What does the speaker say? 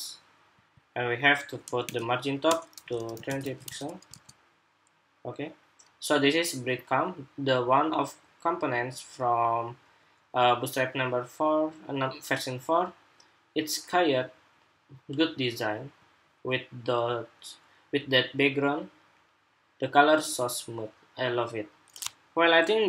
and we have to put the margin top to 20 pixel. Okay, so this is breadcrumb, the one of components from Bootstrap number 4, version 4. It's quite good design with that background. The color so smooth. I love it. Well, I think